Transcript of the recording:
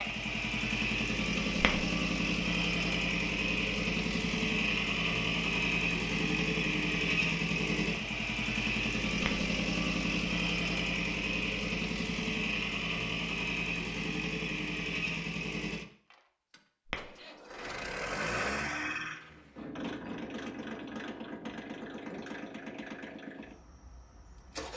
(no speech)